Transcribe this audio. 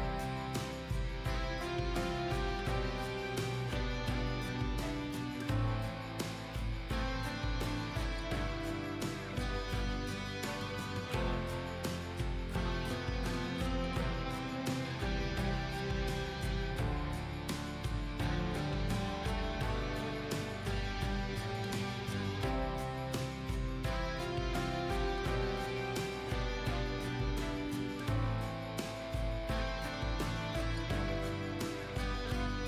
(no speech)